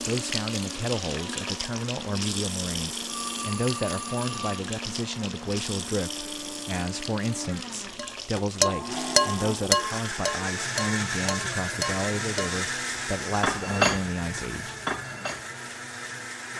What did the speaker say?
those found in the kettle holes of the terminal or medial moraines, and those that are formed by the deposition of the glacial drift, as, for instance, Devil's Lake, and those that are caused by ice forming dams across the valley of the river that lasted only during the Ice Age.